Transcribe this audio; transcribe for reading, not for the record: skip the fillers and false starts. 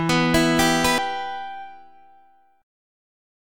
(no speech)